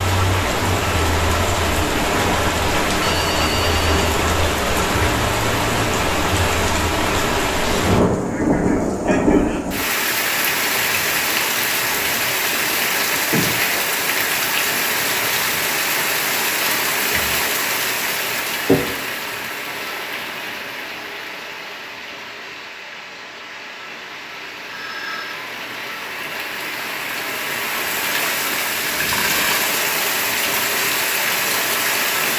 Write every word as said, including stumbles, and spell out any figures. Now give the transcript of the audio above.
(no speech)